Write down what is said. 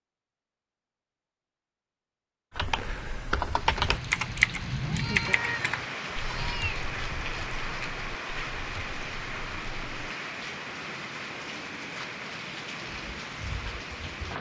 (no speech)